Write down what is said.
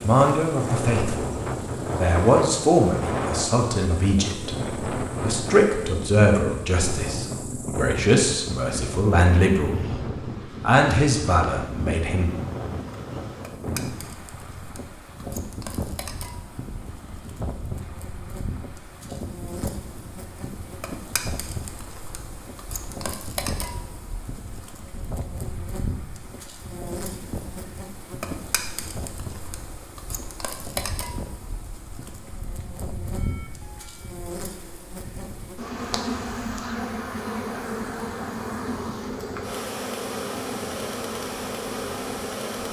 Commander of the Faithful, there was formerly a Sultan of Egypt, a strict observer of justice, gracious, merciful, and liberal, and his valor made him